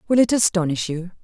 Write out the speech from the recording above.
Will it astonish you?